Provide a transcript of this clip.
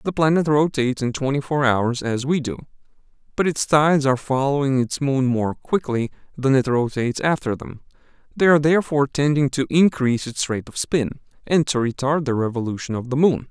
The planet rotates in 24 hours as we do, but its tides are following its moon more quickly than it rotates after them. They are therefore tending to increase its rate of spin and to retard the revolution of the moon.